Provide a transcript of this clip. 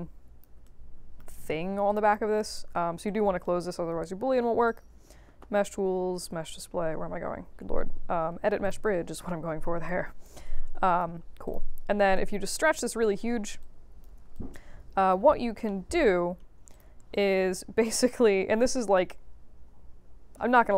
thing on the back of this. So you do want to close this, otherwise your Boolean won't work. Mesh tools, mesh display, where am I going? Good lord. Edit mesh bridge is what I'm going for there. Cool. And then if you just stretch this really huge, what you can do is basically, and this is like, I'm not gonna